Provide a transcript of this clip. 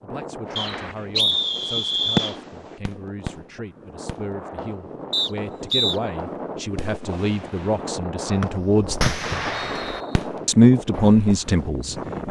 The blacks were trying to hurry on so as to cut off the kangaroo's retreat at a spur of the hill, where, to get away, she would have to leave the rocks and descend towards them. Smoothed upon his temples,